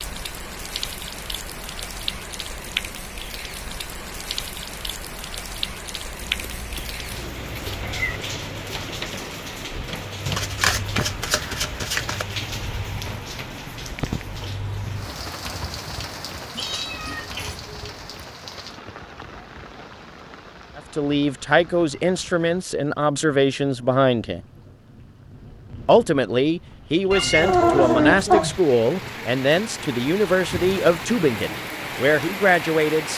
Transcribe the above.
To leave Tycho's instruments and observations behind him. Ultimately, he was sent to a monastic school and thence to the University of Tübingen, where he graduated